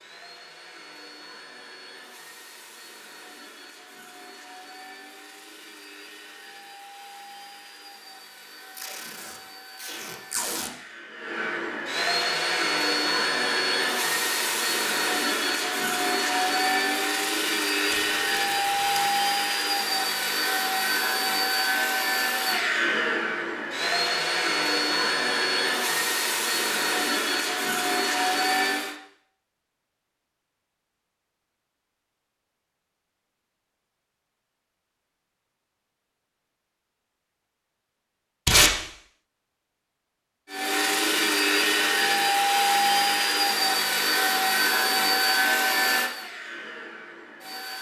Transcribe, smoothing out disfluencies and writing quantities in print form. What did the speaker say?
(no speech)